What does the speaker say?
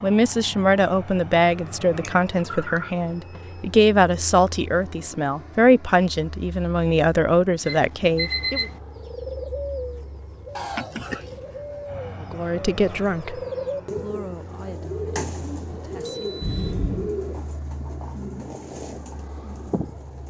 When Mrs. Shimerda opened the bag and stirred the contents with her hand, it gave out a salty, earthy smell, very pungent even among the other odors of that cave. Glory to get drunk.